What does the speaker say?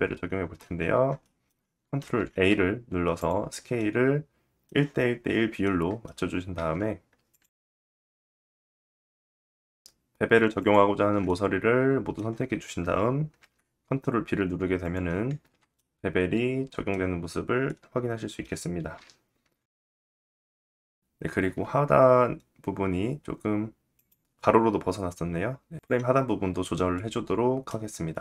분배를 적용해 볼 텐데요. 컨트롤 A를 눌러서 스케일을 1:1:1 비율로 맞춰주신 다음에 배배를 적용하고자 하는 모서리를 모두 선택해 주신 다음 컨트롤 B를 누르게 되면은 베벨이 적용되는 모습을 확인하실 수 있겠습니다. 네, 그리고 하단 부분이 조금 가로로도 벗어났었네요. 네, 프레임 하단 부분도 조절을 해주도록 하겠습니다.